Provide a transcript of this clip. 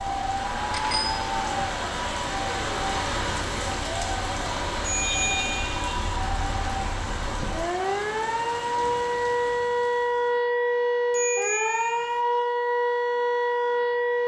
(no speech)